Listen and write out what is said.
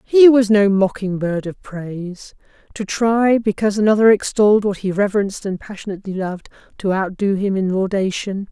He was no mockingbird of praise, to try, because another extolled what he reverenced and passionately loved, to outdo him in laudation.